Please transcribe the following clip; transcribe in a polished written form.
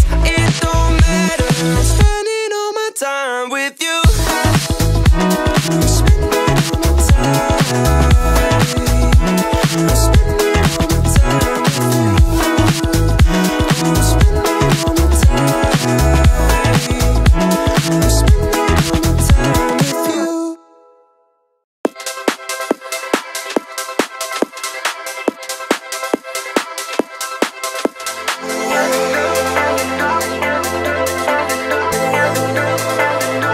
It don't matter, I'm spending all my time with you. I'm spending all my time. I'm spending all my time with you. I'm spending all my time. I'm spending all my time with you.